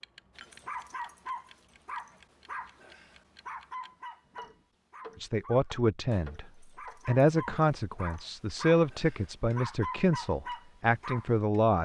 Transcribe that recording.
which they ought to attend. And as a consequence, the sale of tickets by Mr. Kinsel, acting for the lodge,